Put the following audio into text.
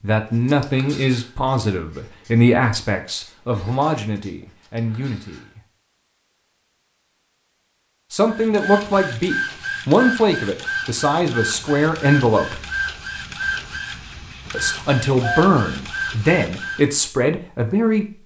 that nothing is positive in the aspects of homogeneity and unity. Something that looked like beak, one flake of it the size of a square envelope, until burned. Then it spread a very